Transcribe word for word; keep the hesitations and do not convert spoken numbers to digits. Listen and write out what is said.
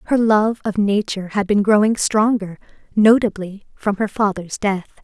Her love of nature had been growing stronger, notably from her father's death.